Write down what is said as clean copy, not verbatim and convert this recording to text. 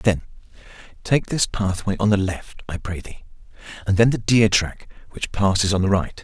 Then, take this pathway on the left, I pray thee, and then the deer track, which passes on the right.